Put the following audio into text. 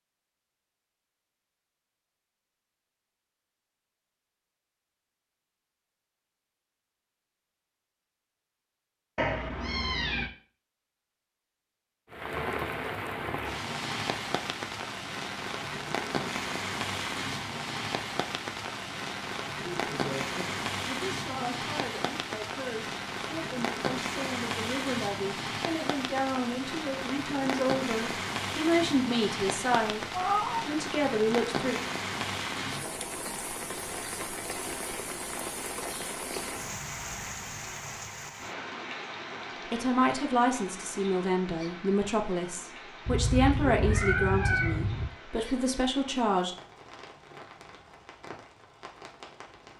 And it went down into her 3 times over. He motioned me to his side, and together we looked through. Yet I might have license to see Mildendo, the metropolis, which the Emperor easily granted me, but with the special charge